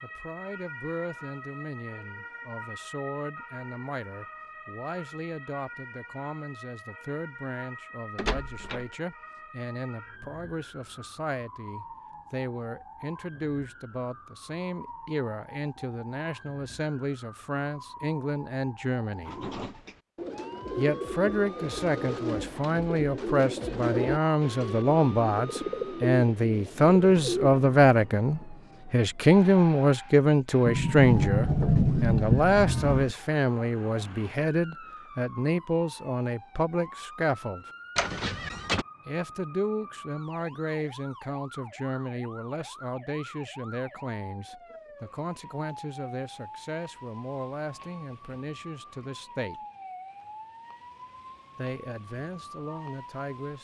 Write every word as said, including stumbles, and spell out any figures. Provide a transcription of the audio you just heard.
The pride of birth and dominion of the sword and the mitre wisely adopted the Commons as the third branch of the legislature, and in the progress of society they were introduced about the same era into the national assemblies of France, England, and Germany. Yet Frederick the Second was finally oppressed by the arms of the Lombards and the thunders of the Vatican. His kingdom was given to a stranger, and the last of his family was beheaded at Naples on a public scaffold. If the dukes and margraves and counts of Germany were less audacious in their claims, the consequences of their success were more lasting and pernicious to the state. They advanced along the Tigris